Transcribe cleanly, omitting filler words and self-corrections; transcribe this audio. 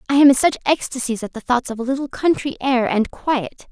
I am in such ecstasies at the thoughts of a little country air and quiet.